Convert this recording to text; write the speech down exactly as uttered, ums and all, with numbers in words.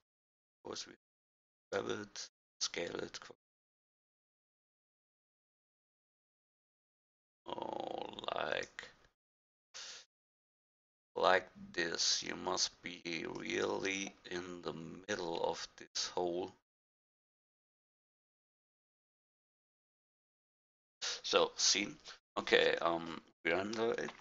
course we grab it, scale it oh, like like this. You must be really in the middle of this hole. So scene. Okay, um render it.